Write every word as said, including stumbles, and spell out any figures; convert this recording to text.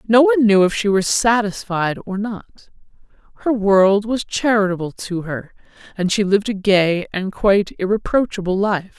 No one knew if she were satisfied or not. Her world was charitable to her, and she lived a gay and quite irreproachable life.